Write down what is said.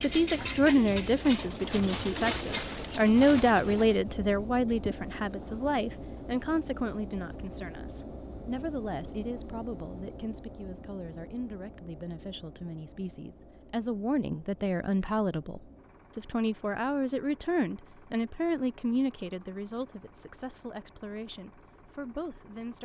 But these extraordinary differences between the two sexes are no doubt related to their widely different habits of life, and consequently do not concern us. Nevertheless, it is probable that conspicuous colours are indirectly beneficial to many species, as a warning that they are unpalatable. Of 24 hours it returned, and apparently communicated the result of its successful exploration, for both then started